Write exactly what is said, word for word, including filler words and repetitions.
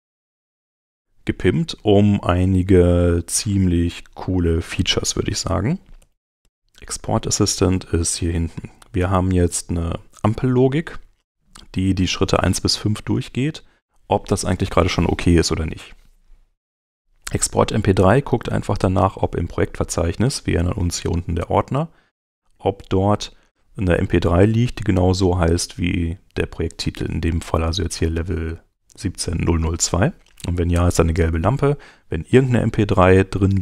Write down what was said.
gepimpt um einige ziemlich coole Features, würde ich sagen. Export Assistant ist hier hinten. Wir haben jetzt eine Ampellogik, die die Schritte eins bis fünf durchgeht, ob das eigentlich gerade schon okay ist oder nicht. Export M P drei guckt einfach danach, ob im Projektverzeichnis, wir erinnern uns hier unten der Ordner, ob dort eine M P drei liegt, die genauso heißt wie der Projekttitel, in dem Fall also jetzt hier Level siebzehn null null zwei. Und wenn ja, ist da eine gelbe Lampe. Wenn irgendeine M P drei drin